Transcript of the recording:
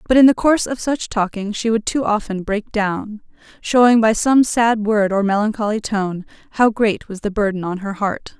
But in the course of such talking she would too often break down, showing by some sad word or melancholy tone how great was the burden on her heart.